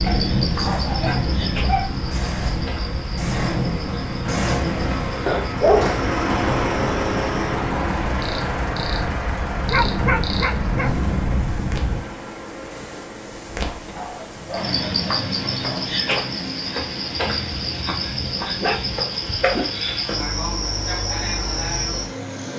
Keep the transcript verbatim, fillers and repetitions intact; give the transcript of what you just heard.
(no speech)